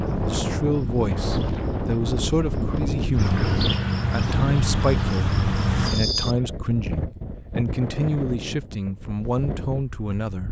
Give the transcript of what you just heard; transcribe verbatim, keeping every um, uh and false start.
and the shrill voice, there was a sort of crazy humor, at times spiteful and at times cringing, and continually shifting from one tone to another.